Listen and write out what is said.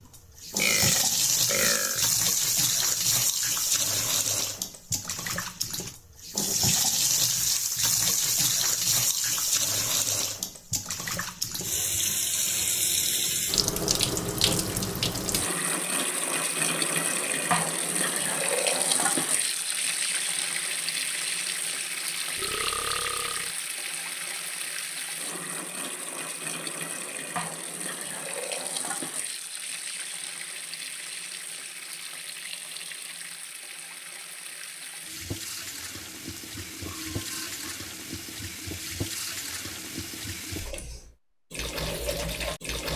(no speech)